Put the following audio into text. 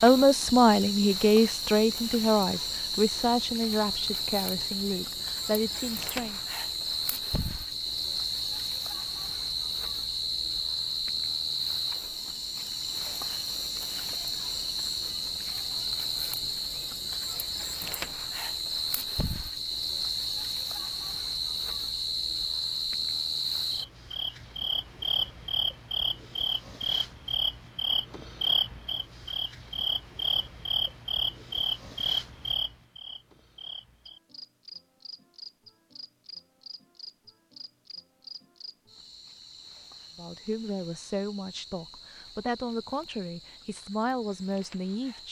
Almost smiling, he gazed straight into her eyes with such an enraptured, caressing look that it seemed strange. About whom there was so much talk, but that on the contrary, his smile was most naive,